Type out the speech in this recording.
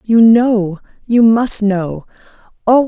You know, you must know.